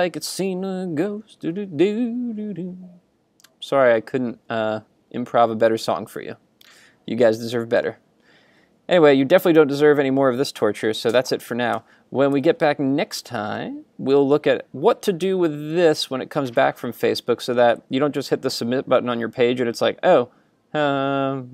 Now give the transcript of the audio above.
I could see a ghost. Sorry, I couldn't improv a better song for you. You guys deserve better. Anyway, you definitely don't deserve any more of this torture, so that's it for now. When we get back next time, we'll look at what to do with this when it comes back from Facebook so that you don't just hit the submit button on your page and it's like, oh,